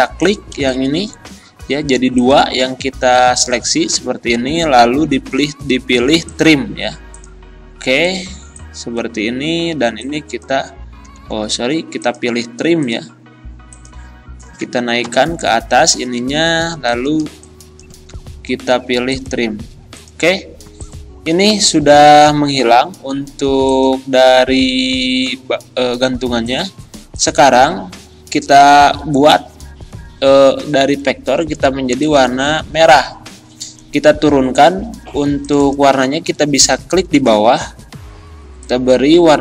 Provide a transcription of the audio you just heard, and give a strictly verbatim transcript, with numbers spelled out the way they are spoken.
kita klik yang ini ya, jadi dua yang kita seleksi seperti ini, lalu dipilih dipilih trim ya. Oke, seperti ini, dan ini kita oh sorry kita pilih trim ya, kita naikkan ke atas ininya, lalu kita pilih trim. Oke, ini sudah menghilang untuk dari e, gantungannya. Sekarang kita buat e, dari vektor kita menjadi warna merah. Kita turunkan untuk warnanya, kita bisa klik di bawah, kita beri warna